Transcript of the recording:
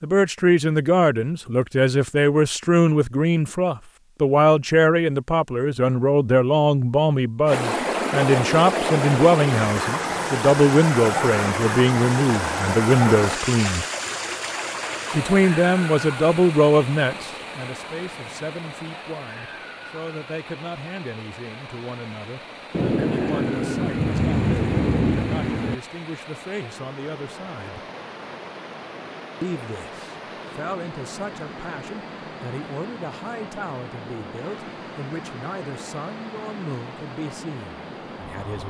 The birch trees in the gardens looked as if they were strewn with green fluff. The wild cherry and the poplars unrolled their long, balmy buds, and in shops and in dwelling houses the double window frames were being removed and the windows cleaned. Between them was a double row of nets and a space of 7 feet wide, so that they could not hand anything to one another, and anyone in sight was not to distinguish the face on the other side. This fell into such a passion that he ordered a high tower to be built, in which neither sun nor moon could be seen, and had his